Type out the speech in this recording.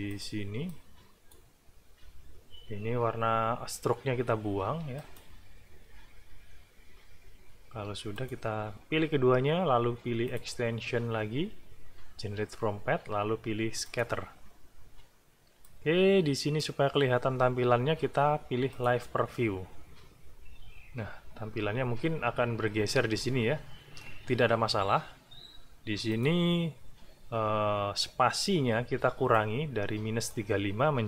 di sini. Ini warna stroke-nya kita buang ya. Kalau sudah, kita pilih keduanya, lalu pilih extension lagi, generate from path, lalu pilih scatter. Oke, di sini supaya kelihatan tampilannya kita pilih live preview. Nah, tampilannya mungkin akan bergeser di sini ya. Tidak ada masalah. Di sini spasinya kita kurangi dari -35